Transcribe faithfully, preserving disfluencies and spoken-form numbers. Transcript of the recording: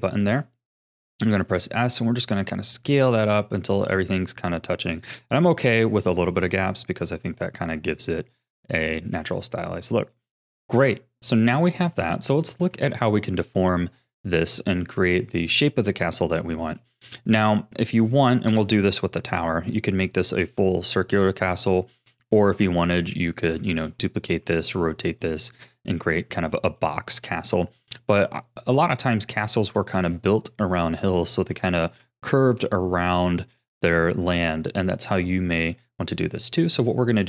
button there. I'm going to press S, and we're just going to kind of scale that up until everything's kind of touching. And I'm okay with a little bit of gaps because I think that kind of gives it a natural stylized look. Great. So now we have that. So let's look at how we can deform this and create the shape of the castle that we want. Now, if you want, and we'll do this with the tower, you can make this a full circular castle, or if you wanted, you could, you know, duplicate this, rotate this, and create kind of a box castle. But a lot of times castles were kind of built around hills, so they kind of curved around their land, and that's how you may want to do this too. So what we're going to